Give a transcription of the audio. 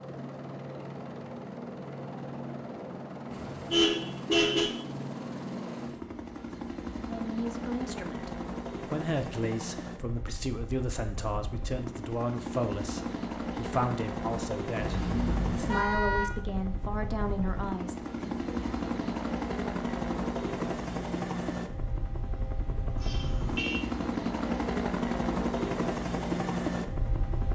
Musical instrument. When Hercules, from the pursuit of the other centaurs, returned to the dwelling of Pholus, he found him also dead. The smile always began far down in her eyes.